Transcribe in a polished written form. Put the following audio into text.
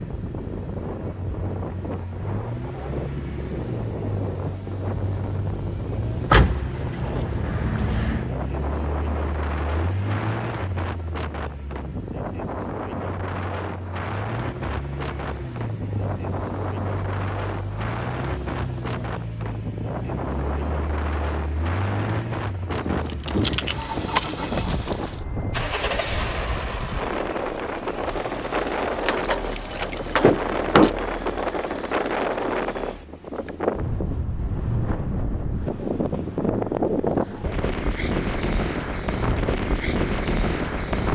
(no speech)